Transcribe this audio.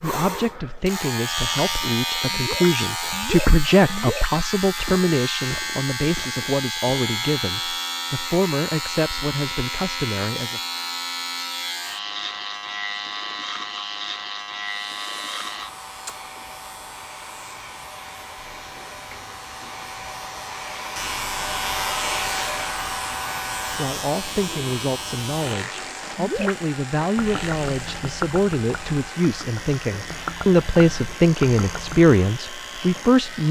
The object of thinking is to help reach a conclusion, to project a possible termination on the basis of what is already given. The former accepts what has been customary as a While all thinking results in knowledge, ultimately the value of knowledge is subordinate to its use in thinking. In the place of thinking and experience, we first